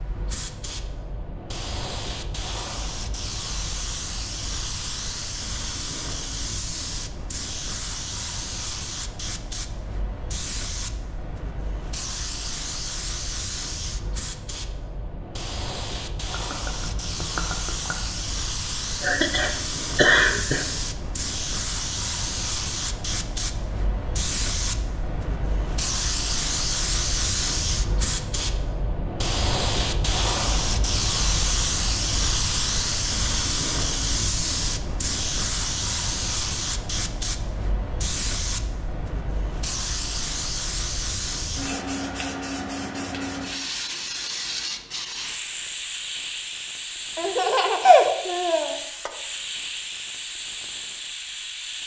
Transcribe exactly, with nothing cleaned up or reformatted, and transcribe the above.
(no speech)